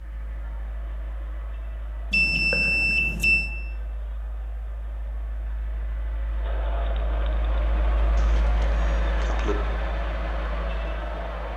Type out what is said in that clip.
(no speech)